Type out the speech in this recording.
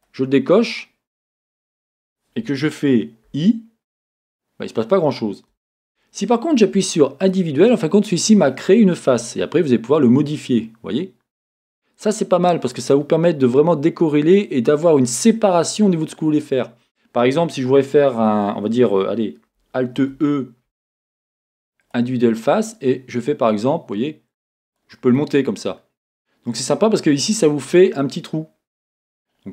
je décoche et que je fais I, il ne se passe pas grand-chose. Si par contre j'appuie sur individuel, en fin de compte, celui-ci m'a créé une face. Et après, vous allez pouvoir le modifier. Vous voyez? Ça, c'est pas mal parce que ça va vous permettre de vraiment décorréler et d'avoir une séparation au niveau de ce que vous voulez faire. Par exemple, si je voudrais faire un, on va dire, allez, Alt-E, individuel face, et je fais par exemple, vous voyez, je peux le monter comme ça. Donc c'est sympa parce que ici, ça vous fait un petit trou. Donc